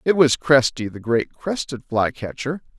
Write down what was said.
It was Cresty the great crested flycatcher